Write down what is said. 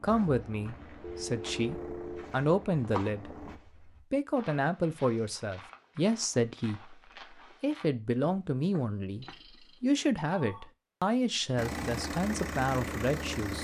"Come with me," said she, and opened the lid. "Pick out an apple for yourself." "Yes," said he, "if it belonged to me only. You should have it." On the highest shelf there stands a pair of red shoes.